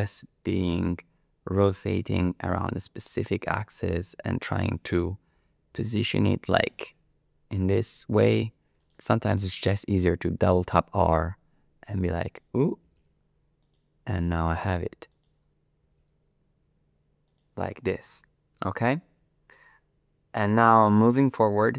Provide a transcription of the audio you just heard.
as being rotating around a specific axis and trying to position it like in this way. Sometimes it's just easier to double tap R and be like, ooh, and now I have it like this. Okay, and now moving forward,